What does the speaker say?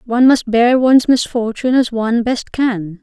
One must bear one's misfortune as one best can.